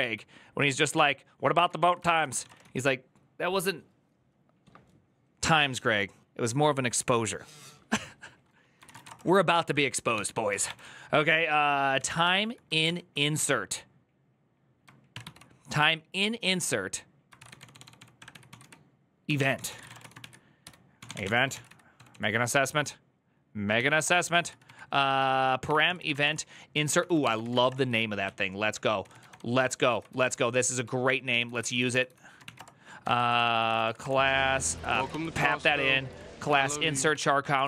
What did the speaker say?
Craig when he's just like, what about the boat times? He's like, that wasn't times, Greg. It was more of an exposure. We're about to be exposed, boys. Okay, time in insert. Time in insert. Event. Event. Make an assessment. Make an assessment. Param event insert. Ooh, I love the name of that thing. Let's go. Let's go. Let's go. This is a great name. Let's use it. Class. Pap that in. Class insert char count.